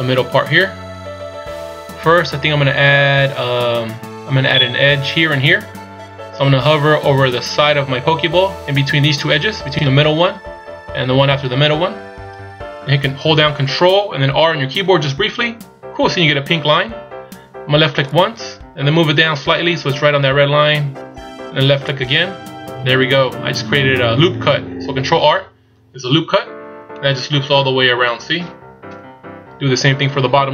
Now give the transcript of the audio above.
the middle part here. First, I think I'm gonna add an edge here and here. So I'm gonna hover over the side of my Pokeball in between these two edges, between the middle one and the one after the middle one. And you can hold down Control and then R on your keyboard just briefly. Cool, so you get a pink line. I'm gonna left click once and then move it down slightly so it's right on that red line. And then left click again. There we go. I just created a loop cut. So Control R is a loop cut. And that just loops all the way around, see? Do the same thing for the bottom